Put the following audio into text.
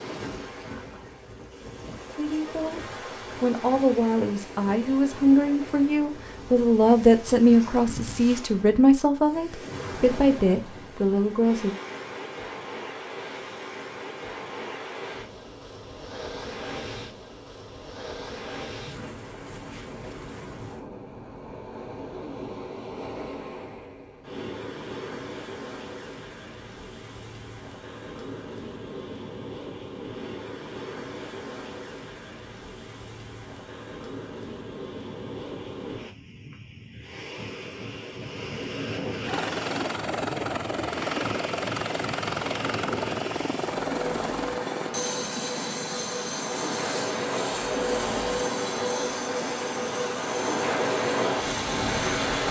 Meaningful? When all the while it was I who was hungering for you, for the love that sent me across the seas to rid myself of it? Bit by bit, the little girls who